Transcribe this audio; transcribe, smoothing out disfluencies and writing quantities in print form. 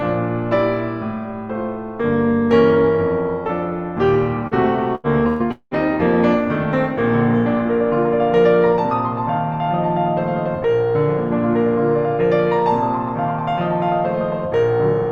(no speech)